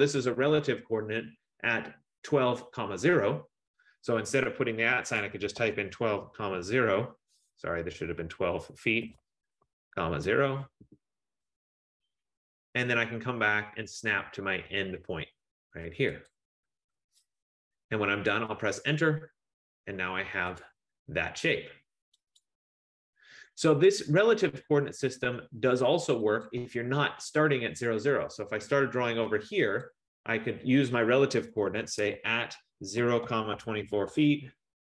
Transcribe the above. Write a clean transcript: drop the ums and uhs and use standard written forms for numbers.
This is a relative coordinate at 12, 0. So instead of putting the @ sign, I could just type in 12, 0. Sorry, this should have been 12 feet, 0. And then I can come back and snap to my end point right here. And when I'm done, I'll press enter. And now I have that shape. So this relative coordinate system does also work if you're not starting at 0, 0. So if I started drawing over here, I could use my relative coordinates, say at 0, 24 feet,